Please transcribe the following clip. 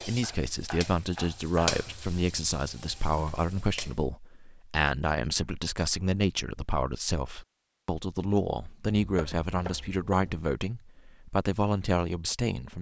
In these cases, the advantages derived from the exercise of this power are unquestionable, and I am simply discussing the nature of the power itself. As a result of the law, the Negroes have an undisputed right to voting, but they voluntarily abstain from